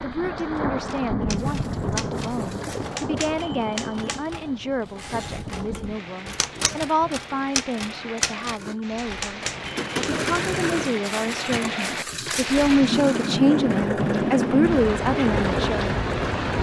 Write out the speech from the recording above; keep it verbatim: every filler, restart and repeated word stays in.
The brute didn't understand that I wanted to be left alone. He began again on the unendurable subject of Miss Milroy, and of all the fine things she was to have when he married her. I could conquer the misery of our estrangement, if he only showed the change in her as brutally as other men had shown.